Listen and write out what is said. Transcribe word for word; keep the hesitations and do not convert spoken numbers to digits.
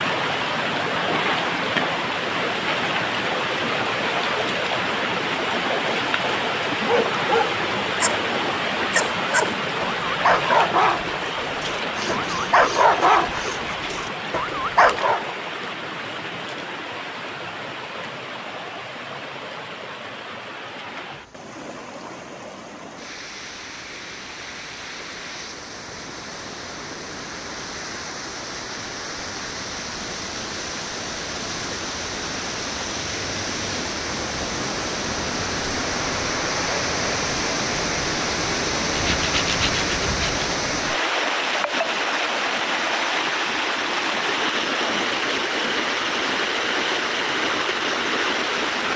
(no speech)